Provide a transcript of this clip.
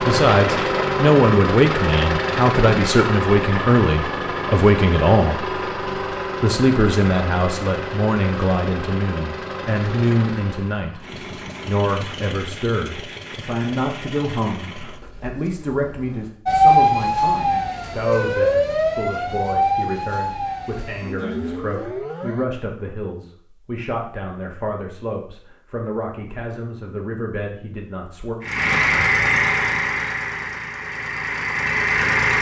Besides, no one would wake me, and how could I be certain of waking early, of waking at all? The sleepers in that house let morning glide into noon, and noon into night, nor ever stirred. If I am not to go home, at least direct me to some of my time. Go then, foolish boy, he returned, with anger in his croak. We rushed up the hills. We shot down their farther slopes. From the rocky chasms of the river bed he did not swerve.